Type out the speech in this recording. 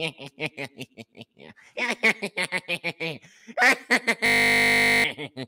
(no speech)